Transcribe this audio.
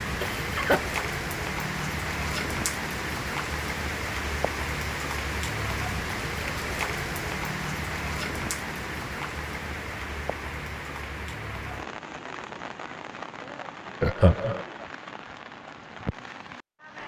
(no speech)